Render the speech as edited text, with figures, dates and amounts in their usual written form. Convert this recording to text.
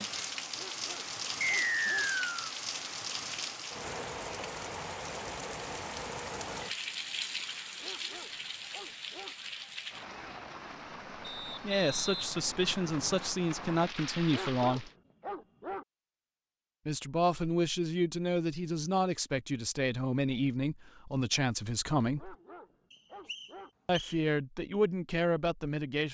Yeah, such suspicions and such scenes cannot continue for long. Mr. Boffin wishes you to know that he does not expect you to stay at home any evening on the chance of his coming. I feared that you wouldn't care about the mitigation